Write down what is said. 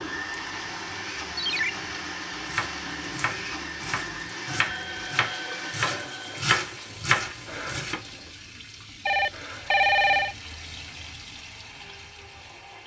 (no speech)